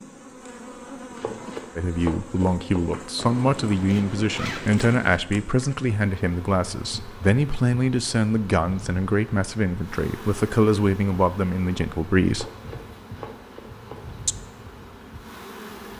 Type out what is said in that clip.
Of you, the long cube looked somewhat to the Union position. Lieutenant Ashby presently handed him the glasses. Then he plainly discerned the guns and a great mass of infantry, with the colours waving above them in the gentle breeze.